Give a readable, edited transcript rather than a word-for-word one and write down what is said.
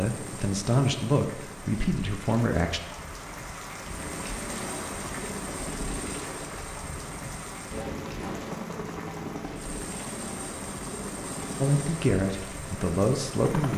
An astonished look repeated her former action. Only Garrett, with the low sloping